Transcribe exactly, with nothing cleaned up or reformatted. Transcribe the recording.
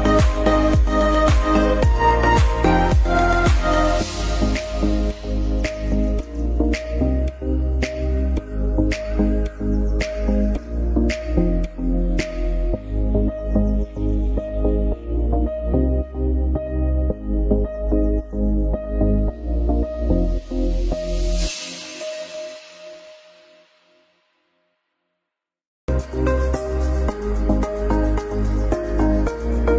(no speech)